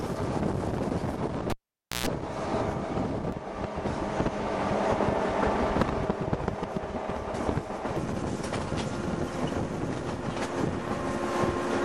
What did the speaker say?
(no speech)